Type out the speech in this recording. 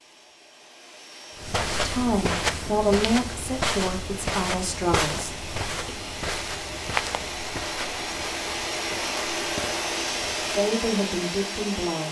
Tom, while the male cassette door gets vital struggles. Baby had been dipped in blood.